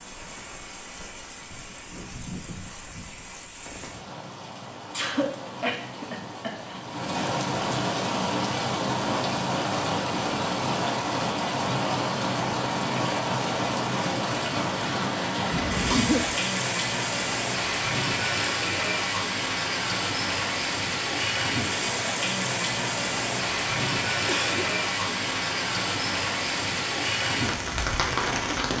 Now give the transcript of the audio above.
(no speech)